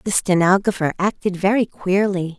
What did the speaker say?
The stenographer acted very queerly.